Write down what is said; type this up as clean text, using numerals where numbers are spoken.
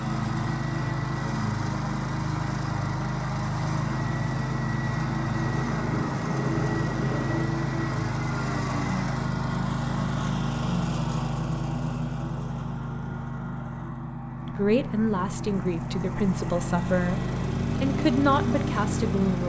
Great and lasting grief did the principal suffer, and could not but cast a gloom